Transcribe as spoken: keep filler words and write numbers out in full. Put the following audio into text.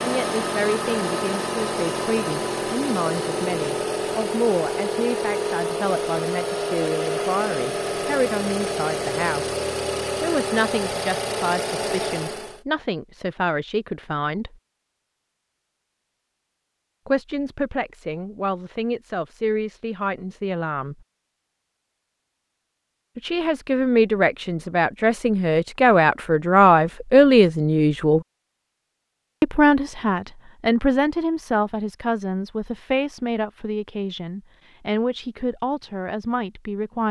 and yet this very thing begins to receive credence in the minds of many, of more as new facts are developed by the magisterial inquiry carried on inside the house. There was nothing to justify suspicion, nothing so far as she could find. Questions perplexing, while the thing itself seriously heightens the alarm. But she has given me directions about dressing her to go out for a drive, earlier than usual. He put round his hat, and presented himself at his cousin's with a face made up for the occasion, and which he could alter as might be required.